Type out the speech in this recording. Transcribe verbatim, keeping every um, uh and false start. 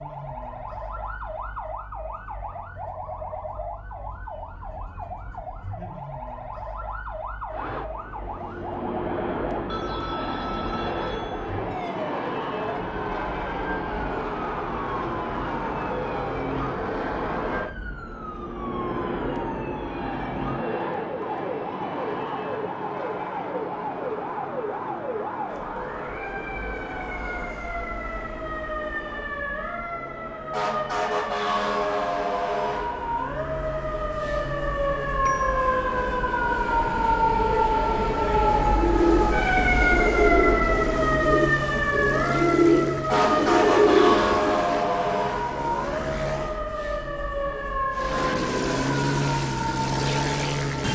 (no speech)